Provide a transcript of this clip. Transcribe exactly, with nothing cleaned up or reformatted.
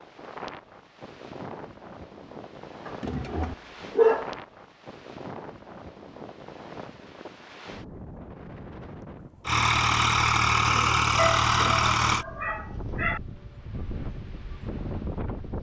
(no speech)